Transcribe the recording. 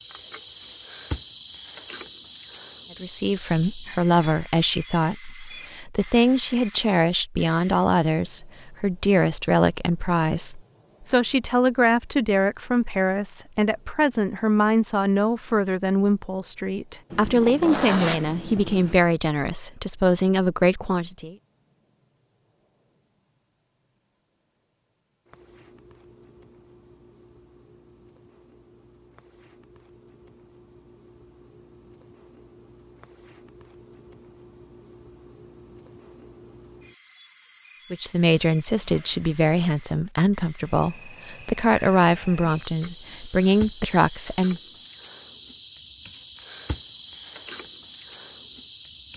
had received from her lover, as she thought. The thing she had cherished beyond all others, her dearest relic and prize. So she telegraphed to Derek from Paris, and at present her mind saw no further than Wimpole Street. After leaving St. Helena, he became very generous, disposing of a great quantity. Which the Major insisted should be very handsome and comfortable. The cart arrived from Brompton, bringing the trucks and